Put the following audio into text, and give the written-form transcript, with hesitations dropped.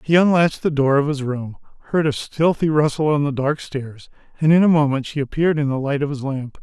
He unlatched the door of his room, heard a stealthy rustle on the dark stairs, and in a moment she appeared in the light of his lamp.